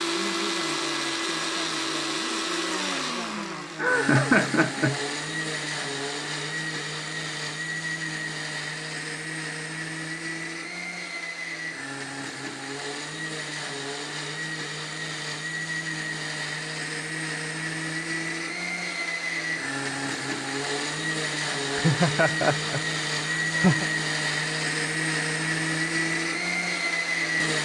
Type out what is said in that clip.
(no speech)